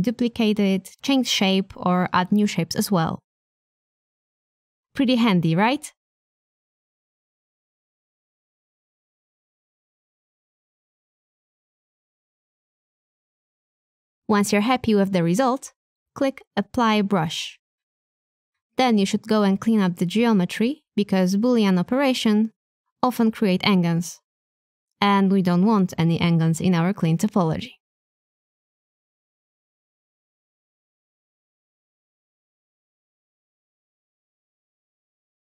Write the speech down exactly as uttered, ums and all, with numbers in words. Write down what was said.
duplicate it, change shape, or add new shapes as well. Pretty handy, right? Once you're happy with the result, click Apply Brush. Then you should go and clean up the geometry, because Boolean operations often create n-gons. And we don't want any n-gons in our clean topology.